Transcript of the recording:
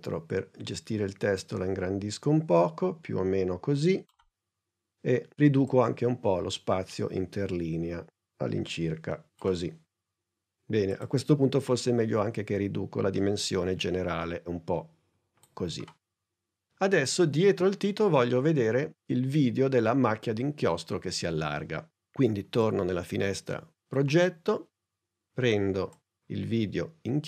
per gestire il testo la ingrandisco un poco, più o meno così, e riduco anche un po' lo spazio interlinea, all'incirca così. Bene, a questo punto forse è meglio anche che riduco la dimensione generale un po' così. Adesso dietro il titolo voglio vedere il video della macchia d'inchiostro che si allarga. Quindi torno nella finestra Progetto, prendo il video in